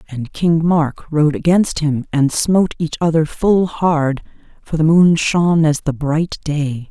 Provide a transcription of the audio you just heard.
And King Mark rode against him, and smote each other full hard, for the moon shone as the bright day.